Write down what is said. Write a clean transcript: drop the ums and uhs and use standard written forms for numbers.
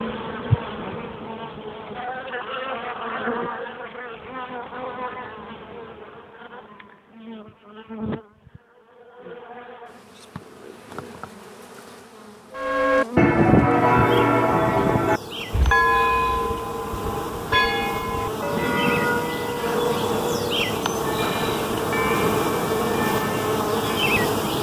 (no speech)